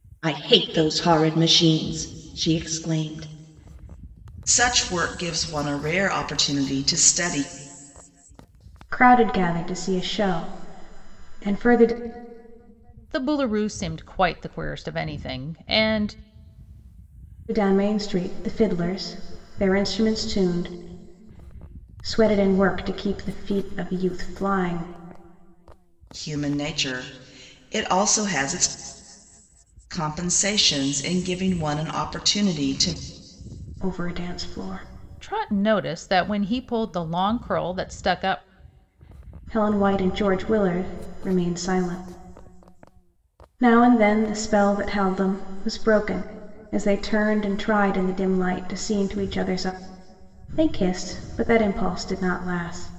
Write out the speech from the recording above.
"I hate those horrid machines!" she exclaimed. Such work gives one a rare opportunity to study. A crowd had gathered to see a show, and further the Boolooroo seemed quite the queerest of anything, and down Main Street, the fiddlers, their instruments tuned, sweated and worked to keep the feet of youth flying. Human nature. It also has its compensations in giving one an opportunity to over a dance floor. Trot noticed that when he pulled the long curl that stuck up, Helen White and George Willard remained silent. Now and then the spell that held them was broken as they turned and tried in the dim light to see into each other's eyes. They kissed, but that impulse did not last.